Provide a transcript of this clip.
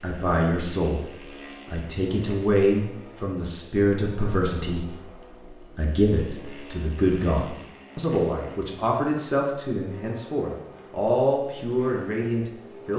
I buy your soul. I take it away from the spirit of perversity. I give it to the good God. Possible life which offered itself to him henceforth, all pure and radiant,